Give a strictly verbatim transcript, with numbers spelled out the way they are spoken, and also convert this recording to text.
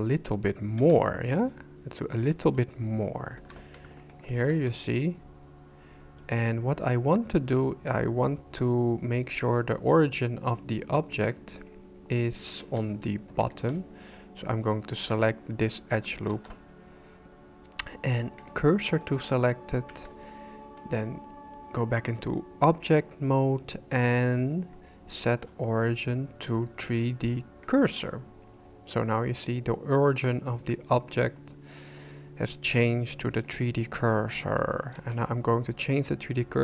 a little bit more, yeah? Let's do a little bit more. Here you see. And what I want to do, I want to make sure the origin of the object is on the bottom. So I'm going to select this edge loop and cursor to selected. Then go back into object mode and set origin to three D cursor. So now you see the origin of the object has changed to the three D cursor. And now I'm going to change the three D cursor